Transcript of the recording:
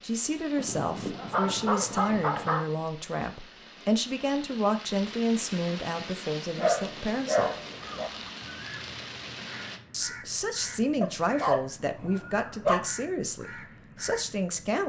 She seated herself, for she was tired from her long tramp, and she began to rock gently and smooth out the folds of her silk parasol. "Such seeming trifles that we've got to take seriously. Such things count.